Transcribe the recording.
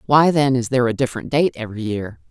Why then is there a different date every year?